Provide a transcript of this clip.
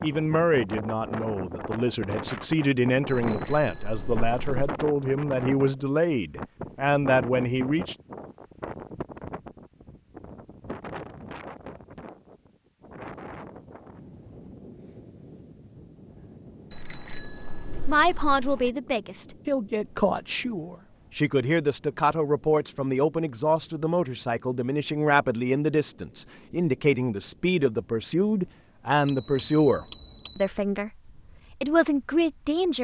Even Murray did not know that the lizard had succeeded in entering the plant, as the latter had told him that he was delayed, and that when he reached... My pond will be the biggest. He'll get caught, sure. She could hear the staccato reports from the open exhaust of the motorcycle diminishing rapidly in the distance, indicating the speed of the pursued and the pursuer. Their finger. It was in great danger.